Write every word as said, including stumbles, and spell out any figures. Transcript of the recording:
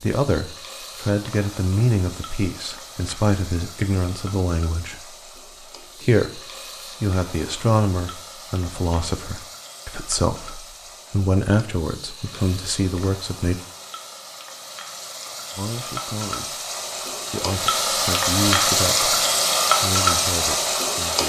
The other tried to get at the meaning of the piece, in spite of his ignorance of the language. Here, you have the astronomer and the philosopher, life itself, and when afterwards we come to see the works of nature, while she's gone, the artist has used it up, and maybe held it in